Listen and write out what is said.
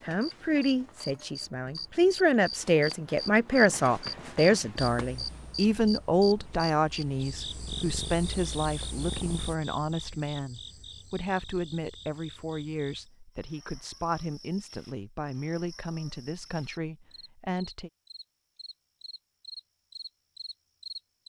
"Come, Prudy," said she, smiling. "Please run upstairs and get my parasol. There's a darling." Even old Diogenes, who spent his life looking for an honest man, would have to admit every 4 years that he could spot him instantly by merely coming to this country and taking